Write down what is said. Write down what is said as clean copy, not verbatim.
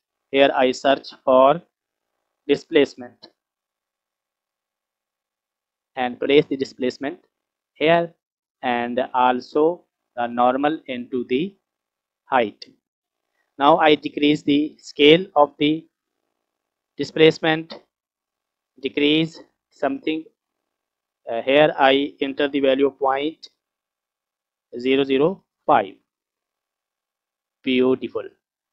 Here I search for displacement and place the displacement here, and also the normal into the height. Now I decrease the scale of the displacement, decrease something. Here I enter the value of 0.005. Beautiful.